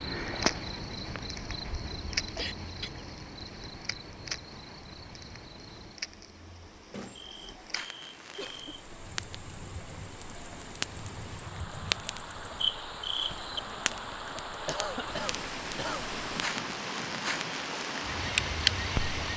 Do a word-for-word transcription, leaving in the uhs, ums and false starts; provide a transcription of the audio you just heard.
(no speech)